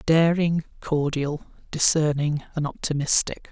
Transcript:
daring, cordial, discerning and optimistic.